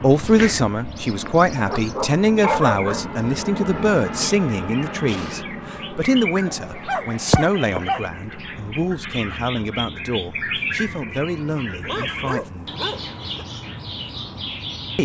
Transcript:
All through the summer she was quite happy, tending her flowers and listening to the birds singing in the trees. But in the winter, when snow lay on the ground and wolves came howling about the door, she felt very lonely and frightened.